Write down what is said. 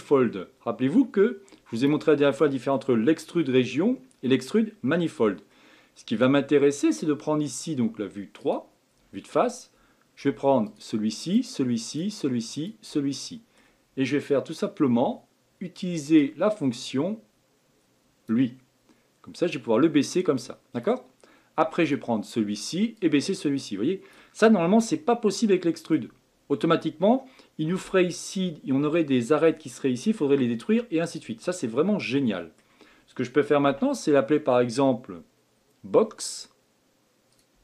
Manifold. Rappelez-vous que je vous ai montré la dernière fois la différence entre l'extrude région et l'extrude manifold. Ce qui va m'intéresser, c'est de prendre ici donc la vue 3, vue de face. Je vais prendre celui-ci, celui-ci, celui-ci, celui-ci. Et je vais faire tout simplement utiliser la fonction lui. Comme ça, je vais pouvoir le baisser comme ça. D'accord? Après, je vais prendre celui-ci et baisser celui-ci. Vous voyez? Ça, normalement, ce n'est pas possible avec l'extrude. Automatiquement, il nous ferait ici, on aurait des arêtes qui seraient ici, il faudrait les détruire et ainsi de suite. Ça, c'est vraiment génial. Ce que je peux faire maintenant, c'est l'appeler par exemple box.